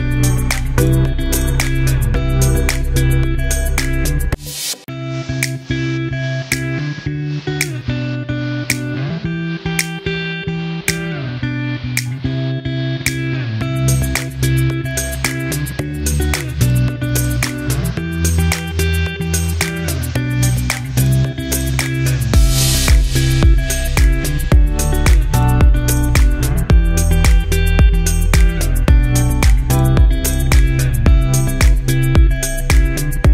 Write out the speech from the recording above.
(no speech)